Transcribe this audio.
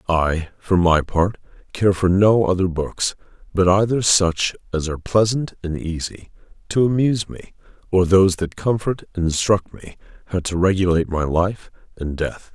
I, for my part, care for no other books, but either such as are pleasant and easy, to amuse me, or those that comfort and instruct me how to regulate my life and death.